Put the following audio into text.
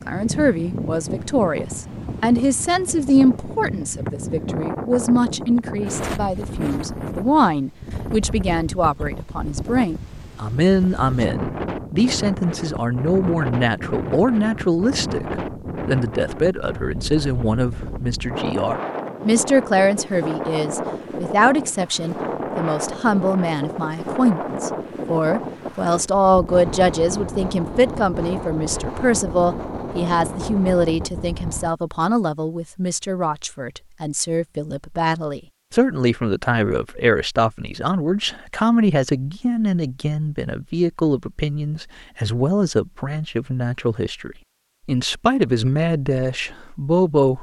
Clarence Hervey was victorious, and his sense of the importance of this victory was much increased by the fumes of the wine, which began to operate upon his brain. Amen, amen. These sentences are no more natural or naturalistic than the deathbed utterances in one of Mr. G.R. Mr. Clarence Hervey is, without exception, the most humble man of my acquaintance, for, whilst all good judges would think him fit company for Mr. Percival, he has the humility to think himself upon a level with Mr. Rochfort and Sir Philip Baddely. Certainly from the time of Aristophanes onwards, comedy has again and again been a vehicle of opinions as well as a branch of natural history. In spite of his mad dash, Bobo